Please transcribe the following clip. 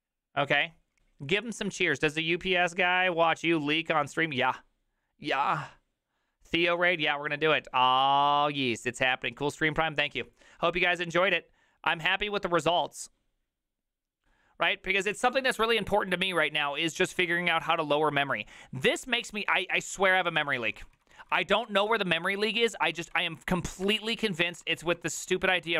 Okay? Give him some cheers. Does the UPS guy watch you leak on stream? Yeah. Yeah. Theo raid? Yeah, we're going to do it. Oh, yes, it's happening. Cool stream prime. Thank you. Hope you guys enjoyed it. I'm happy with the results. Right? Because it's something that's really important to me right now is just figuring out how to lower memory. This makes me, I swear I have a memory leak. I don't know where the memory leak is. I am completely convinced it's with the stupid idea